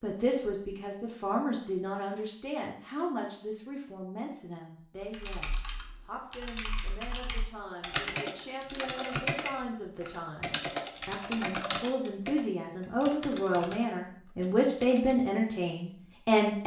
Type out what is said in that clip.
But this was because the farmers did not understand how much this reform meant to them. They read, Hopkins, the man of the times, and the champion of the signs of the times. After was full of enthusiasm over the royal manner in which they'd been entertained, and